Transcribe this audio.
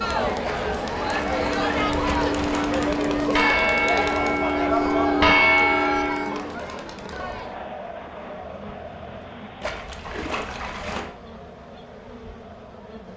(no speech)